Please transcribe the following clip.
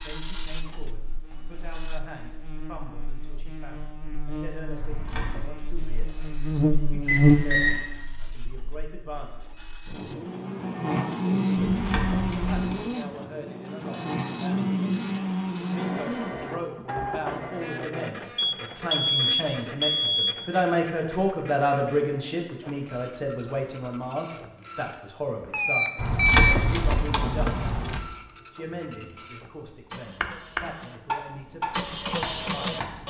Then she came forward, put out her hand, fumbled until she found. I said earnestly, I want to do here. If you treat me fair, I can be of great advantage. Now were herded in a line. The rope bound all of the men. The clanking chain connected them. Could I make her talk of that other brigand ship which Miko had said was waiting on Mars? That was horribly startling. She amended with caustic vein. That made me to